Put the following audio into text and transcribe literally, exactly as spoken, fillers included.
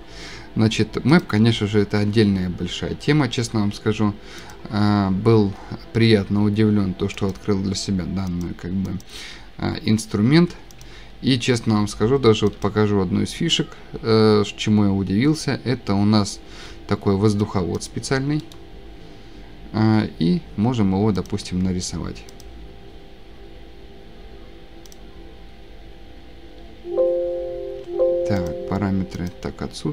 Значит, Мэп, конечно же, это отдельная большая тема, честно вам скажу. Был приятно удивлен то, что открыл для себя данный как бы инструмент. И честно вам скажу, даже вот покажу одну из фишек, чему я удивился. Это у нас такой воздуховод специальный. И можем его, допустим, нарисовать. Так, параметры так отсутствуют.